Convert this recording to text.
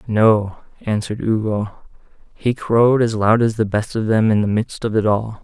"No," answered Ugo. He crowed as loud as the best of them in the midst of it all.